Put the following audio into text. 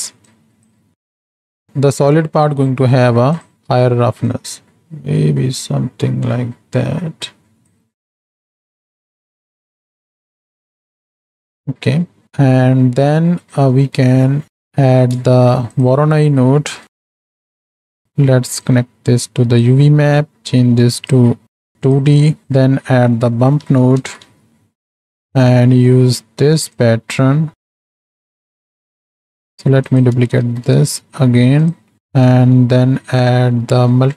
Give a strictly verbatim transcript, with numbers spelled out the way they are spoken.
the solid part going to have a higher roughness, maybe something like that. Okay, and then uh, we can add the Voronoi node. Let's connect this to the U V map, change this to two D, then add the bump node and use this pattern. So let me duplicate this again and then add the multi